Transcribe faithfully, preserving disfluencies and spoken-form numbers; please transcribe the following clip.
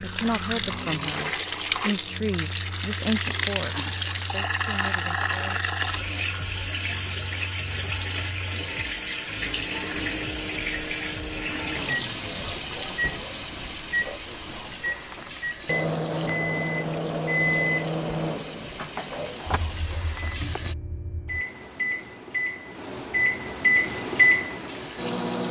It cannot help it somehow. These trees, this ancient forest, they seem never been flooded.